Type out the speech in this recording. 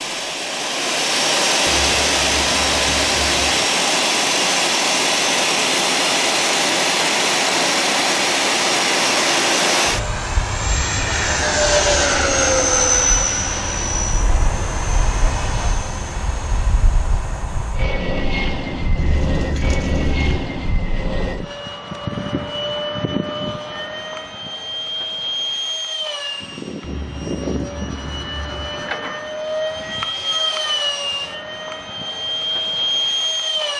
(no speech)